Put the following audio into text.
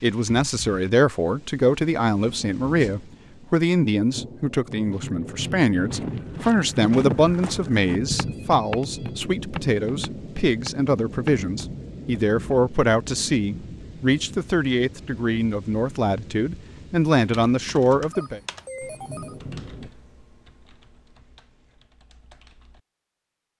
It was necessary, therefore, to go to the island of St. Maria, where the Indians, who took the Englishmen for Spaniards, furnished them with abundance of maize, fowls, sweet potatoes, pigs, and other provisions. He therefore put out to sea, reached the 38th degree of north latitude, and landed on the shore of the bay.